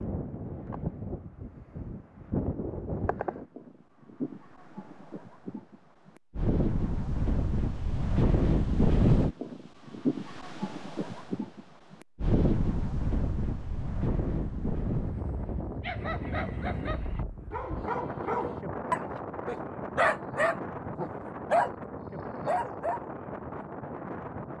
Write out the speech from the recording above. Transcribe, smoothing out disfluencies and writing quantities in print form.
(no speech)